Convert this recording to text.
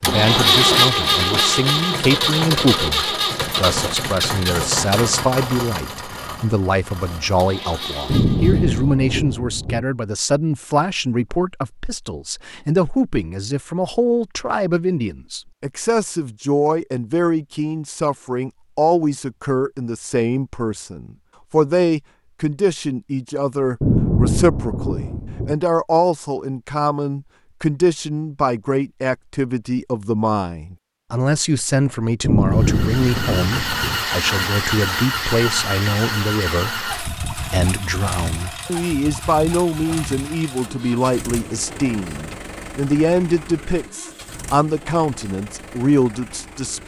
and had dismounted and were singing, capering, and whooping, thus expressing their satisfied delight in the life of a jolly outlaw. Here his ruminations were scattered by the sudden flash and report of pistols, and the whooping as if from a whole tribe of Indians. Excessive joy and very keen suffering always occur in the same person, for they condition each other reciprocally, and are also in common conditioned by great activity of the mind. Unless you send for me tomorrow to bring me home, I shall go to a deep place I know in the river and drown. He is by no means an evil to be lightly esteemed. In the end it depicts on the countenance real despair.